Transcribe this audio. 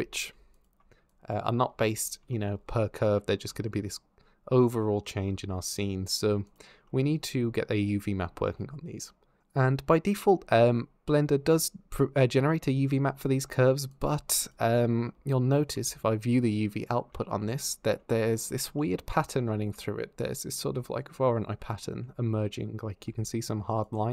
which are not based, you know, per curve. They're just going to be this overall change in our scene. So we need to get a UV map working on these. And by default, Blender does generate a UV map for these curves, but you'll notice if I view the UV output on this, that there's this weird pattern running through it. There's this sort of like Voronoi pattern emerging, like you can see some hard lines.